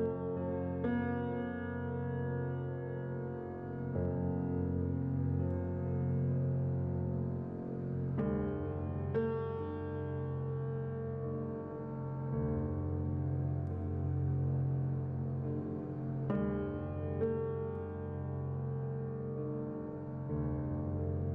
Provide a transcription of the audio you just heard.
(no speech)